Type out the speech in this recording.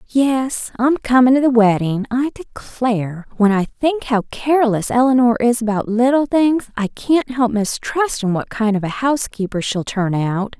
Yes, I'm coming to the wedding, I declare. When I think how careless Eleanor is about little things, I can't help mistrusting what kind of a housekeeper she'll turn out.